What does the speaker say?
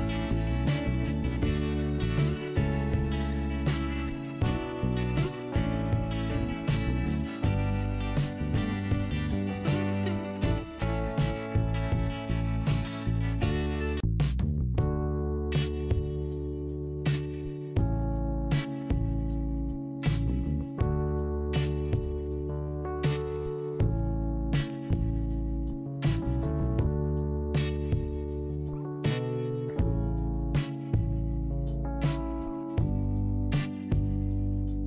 (no speech)